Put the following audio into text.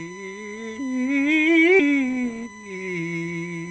(no speech)